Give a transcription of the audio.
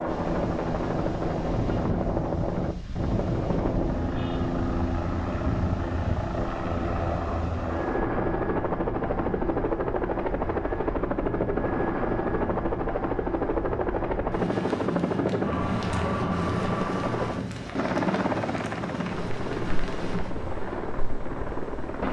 (no speech)